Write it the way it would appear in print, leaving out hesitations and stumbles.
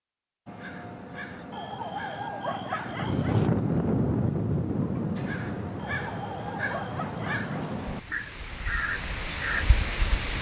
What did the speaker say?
(no speech)